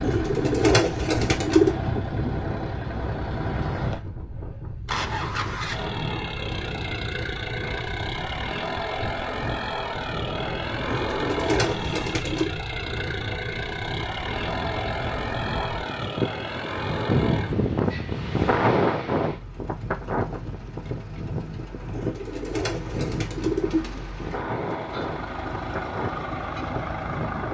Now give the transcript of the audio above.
(no speech)